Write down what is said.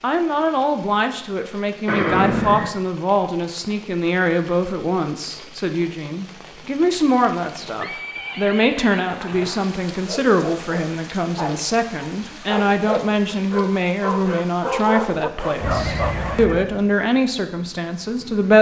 I am not at all obliged to it for making me Guy Fawkes in the vault and a sneak in the area both at once," said Eugene. "Give me some more of that stuff. There may turn out to be something considerable for him that comes in second, and I don't mention who may or who may not try for that place. Do it, under any circumstances, to the best